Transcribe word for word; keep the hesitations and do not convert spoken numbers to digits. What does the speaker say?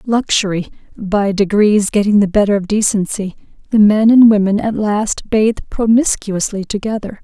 Luxury, by degrees getting the better of decency, the men and women at last bathed promiscuously together.